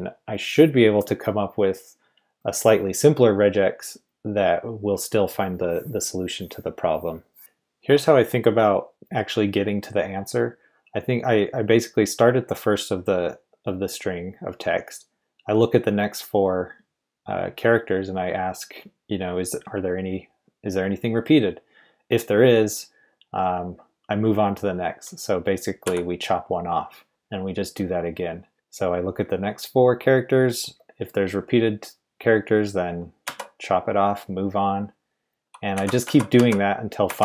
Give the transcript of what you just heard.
I should be able to come up with a slightly simpler regex that will still find the solution to the problem. Here's how I think about actually getting to the answer. I think I basically start at the first of the string of text. I look at the next 4 characters and I ask, you know, is there anything repeated? If there is, I move on to the next. So basically we chop one off and we just do that again. So I look at the next 4 characters. If there's repeated characters, then chop it off, move on. And I just keep doing that until